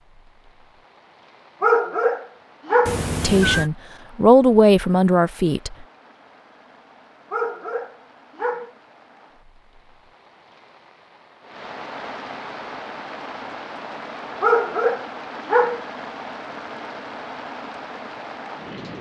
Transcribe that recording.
Rolled away from under our feet.